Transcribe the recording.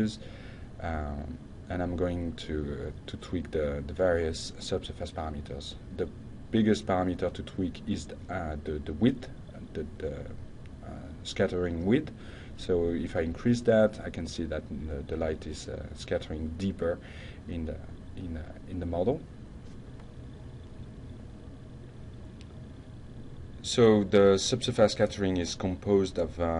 and I'm going to tweak the various subsurface parameters. The biggest parameter to tweak is the width, the scattering width. So if I increase that, I can see that the light is scattering deeper in the model. So the subsurface scattering is composed of